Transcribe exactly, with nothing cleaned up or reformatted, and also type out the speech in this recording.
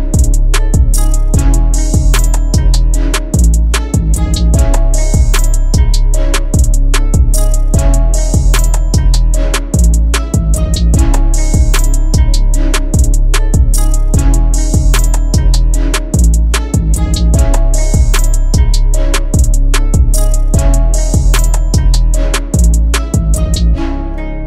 (no speech)